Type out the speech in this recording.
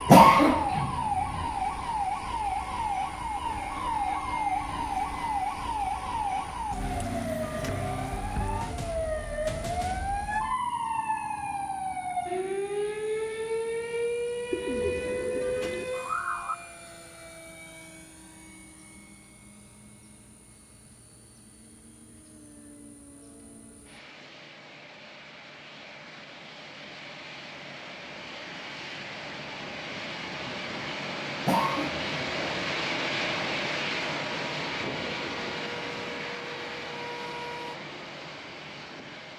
(no speech)